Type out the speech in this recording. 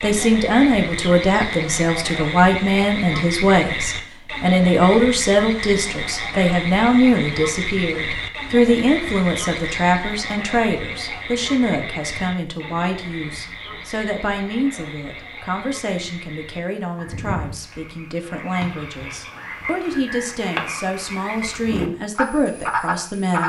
They seemed unable to adapt themselves to the white man and his ways, and in the older settled districts they have now nearly disappeared. Through the influence of the trappers and traders, the Chinook has come into wide use, so that by means of it, conversation can be carried on with tribes speaking different languages. Nor did he disdain so small a stream as the brook that crossed the meadow.